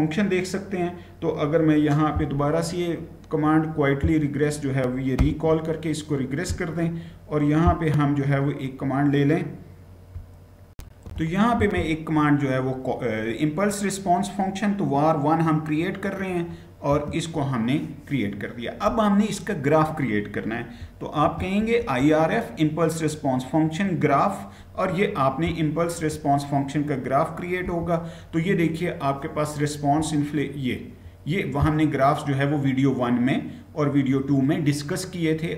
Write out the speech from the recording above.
Function देख सकते हैं। तो अगर मैं यहाँ पे दोबारा से ये कमांड क्वाइटली रिग्रेस जो है वो ये रिकॉल करके इसको रिग्रेस कर दें और यहाँ पे हम जो है वो एक कमांड ले लें। तो यहाँ पे मैं एक कमांड जो है वो इम्पल्स रिस्पॉन्स फंक्शन तो var1 हम क्रिएट कर रहे हैं और इसको हमने क्रिएट कर दिया। अब हमने इसका ग्राफ क्रिएट करना है। तो आप कहेंगे IRF impulse response function graph और ये आपने इम्पल्स रिस्पॉन्स फंक्शन का ग्राफ क्रिएट होगा। तो ये देखिए आपके पास रिस्पॉन्स ये हमने ग्राफ्स जो है वो वीडियो 1 में और वीडियो 2 में डिस्कस किए थे।